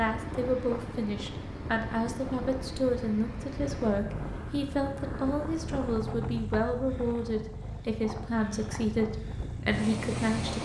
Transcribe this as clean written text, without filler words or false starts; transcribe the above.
At last they were both finished, and as the rabbit stood and looked at his work, he felt that all his troubles would be well rewarded if his plan succeeded, and he could manage to